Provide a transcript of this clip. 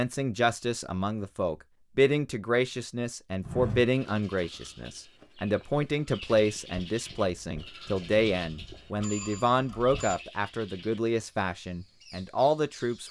dispensing justice among the folk, bidding to graciousness and forbidding ungraciousness, and appointing to place and displacing till day end, when the divan broke up after the goodliest fashion, and all the troops